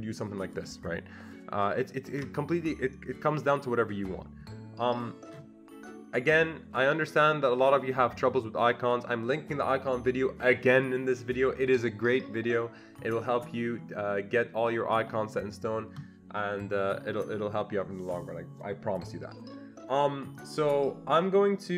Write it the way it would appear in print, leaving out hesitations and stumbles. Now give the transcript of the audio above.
use something like this, right? It comes down to whatever you want. Again, I understand that a lot of you have troubles with icons. I'm linking the icon video again in this video. It is a great video. It will help you get all your icons set in stone, and it'll help you out in the long run. I promise you that. So I'm going to